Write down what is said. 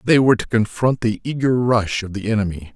They were to confront the eager rush of the enemy,